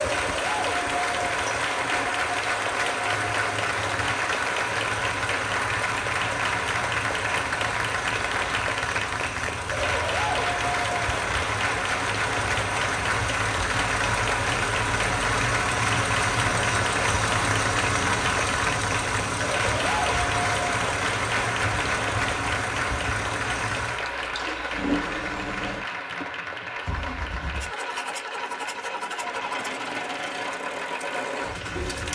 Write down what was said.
(no speech)